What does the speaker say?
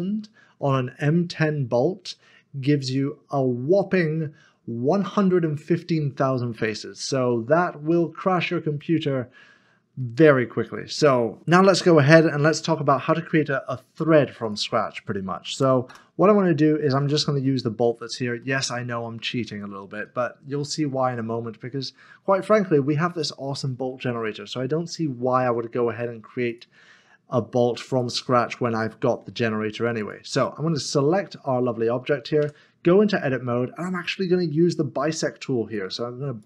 on an M10 Bolt gives you a whopping 115,000 faces. So that will crash your computer very quickly. So now let's go ahead and let's talk about how to create a thread from scratch pretty much. So what I want to do is I'm just going to use the bolt that's here. Yes, I know I'm cheating a little bit, but you'll see why in a moment, because quite frankly, we have this awesome bolt generator. So I don't see why I would go ahead and create a bolt from scratch when I've got the generator anyway. So I'm going to select our lovely object here, go into edit mode, and I'm actually going to use the bisect tool here. So I'm going to